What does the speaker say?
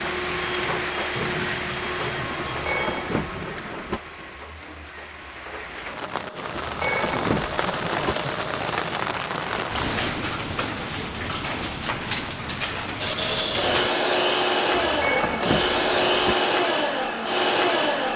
(no speech)